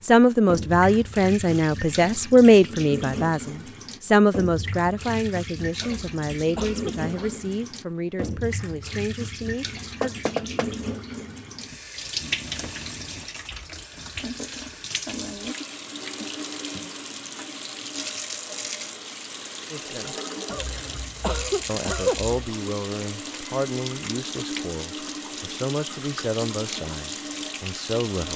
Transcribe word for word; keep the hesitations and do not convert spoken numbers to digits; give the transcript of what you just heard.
Some of the most valued friends I now possess were made for me by Basil. Some of the most gratifying recognitions of my labours which I have received from readers personally strangers to me have After all bewildering, hardening, useless quarrels, with so much to be said on both sides, and so little